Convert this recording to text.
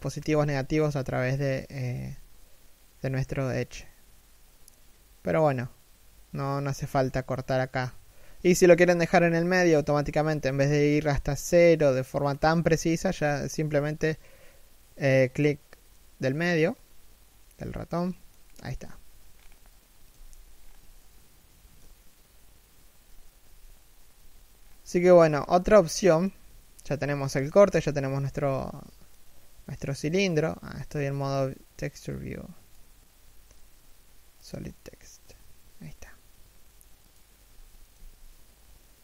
positivos, negativos a través de nuestro Edge. Pero bueno, no hace falta cortar acá. Y si lo quieren dejar en el medio automáticamente, en vez de ir hasta 0 de forma tan precisa, ya simplemente clic del medio del ratón. Ahí está. Así que bueno, otra opción. Ya tenemos el corte, ya tenemos nuestro cilindro. Estoy en modo Texture View. Solid Text. Ahí está.